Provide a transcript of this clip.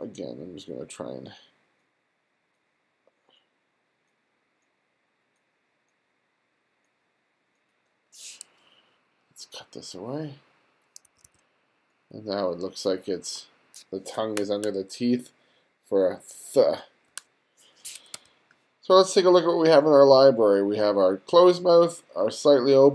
again, I'm just going to try and let's cut this away. And now it looks like it's the tongue is under the teeth for a th. So let's take a look at what we have in our library. We have our closed mouth, our slightly open,